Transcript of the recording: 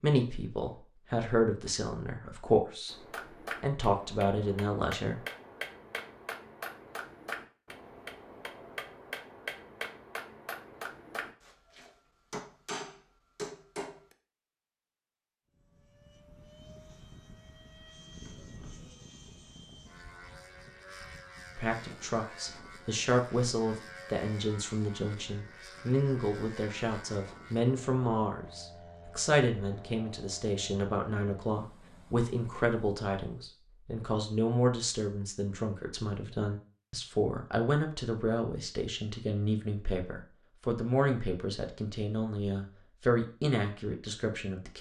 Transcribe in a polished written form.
Many people had heard of the cylinder, of course, and talked about it in their leisure. Packed of trucks, the sharp whistle of the engines from the junction mingled with their shouts of "Men from Mars." Excited men came into the station about 9 o'clock with incredible tidings, and caused no more disturbance than drunkards might have done. As for, I went up to the railway station to get an evening paper, for the morning papers had contained only a very inaccurate description of the